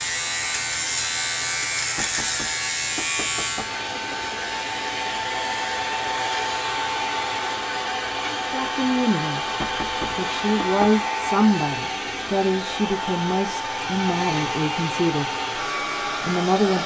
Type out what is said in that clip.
Captain Winnie, that she was somebody, whether she became most unmannerly conceited. And the mother went